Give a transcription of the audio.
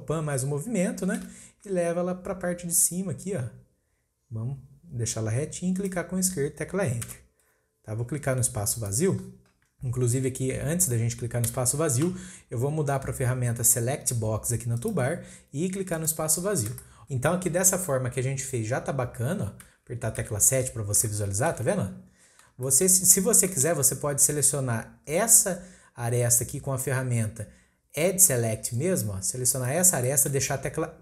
Pan mais o movimento, né? E leva ela para a parte de cima aqui, ó. Vamos deixar ela retinha e clicar com a esquerda, tecla Enter. Tá? Vou clicar no espaço vazio. Inclusive aqui, antes da gente clicar no espaço vazio, eu vou mudar para a ferramenta Select Box aqui na toolbar e clicar no espaço vazio. Então aqui dessa forma que a gente fez já tá bacana, ó. Apertar a tecla 7 para você visualizar, tá vendo? Se você quiser, você pode selecionar essa aresta aqui com a ferramenta Add Select mesmo, ó, selecionar essa aresta, deixar a tecla